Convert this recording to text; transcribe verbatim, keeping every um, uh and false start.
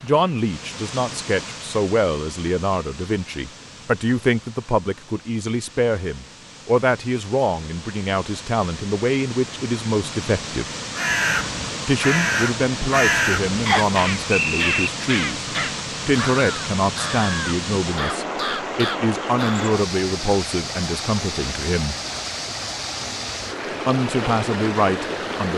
John Leech does not sketch so well as Leonardo da Vinci, but do you think that the public could easily spare him, or that he is wrong in bringing out his talent in the way in which it is most effective? Titian would have been polite to him and gone on steadily with his trees. Tintoret cannot stand the ignobleness. It is unendurably repulsive and discomforting to him. Unsurpassably right,